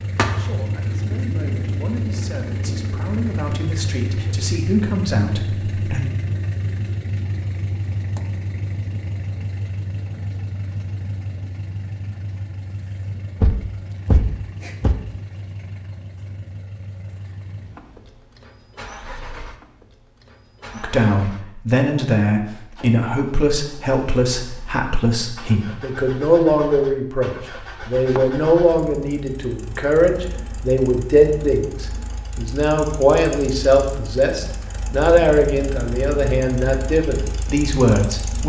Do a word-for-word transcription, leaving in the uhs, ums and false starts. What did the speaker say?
Sure, at this very moment one of his servants is prowling about in the street to see who comes out, and... down, then and there, in a hopeless, helpless, hapless heap. They could no longer reproach. They were no longer needed to encourage. They were dead things. He was now quietly self-possessed, not arrogant, on the other hand, not diffident. These words,